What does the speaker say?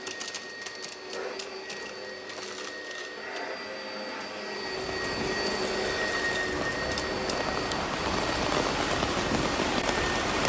(no speech)